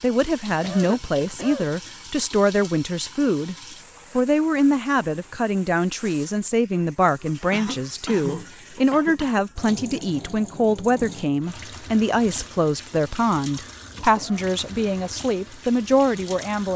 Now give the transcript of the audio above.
They would have had no place, either, to store their winter's food, for they were in the habit of cutting down trees and saving the bark and branches, too, in order to have plenty to eat when cold weather came and the ice closed their pond. Passengers being asleep, the majority were ambling